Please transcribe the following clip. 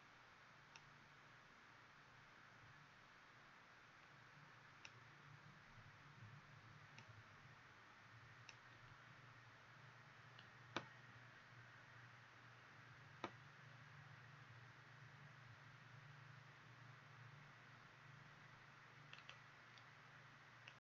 (no speech)